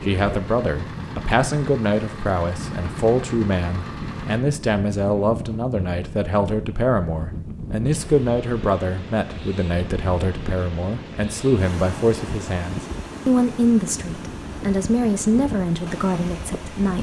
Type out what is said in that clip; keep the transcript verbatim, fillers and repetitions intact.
She hath a brother, a passing good knight of prowess, and a full true man. And this damosel loved another knight that held her to paramour. And this good knight her brother met with the knight that held her to paramour, and slew him by force of his hands. One in the street, and as Marius never entered the garden except at night,